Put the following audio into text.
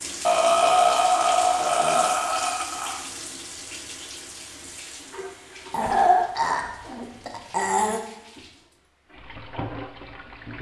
(no speech)